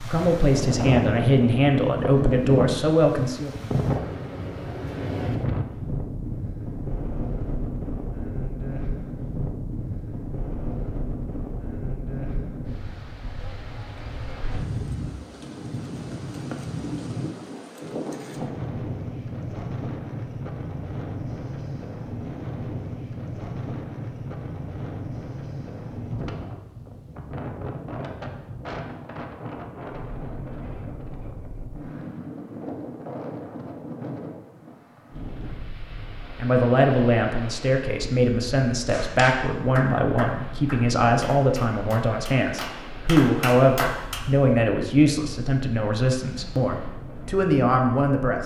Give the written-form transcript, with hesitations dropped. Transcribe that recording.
Cromwell placed his hand on a hidden handle and opened a door so well concealed. And by the light of a lamp on the staircase made him ascend the steps backward one by one, keeping his eyes all the time on Mordaunt's hands, who, however, knowing that it was useless, attempted no resistance more. 2 in the arm, 1 in the breast.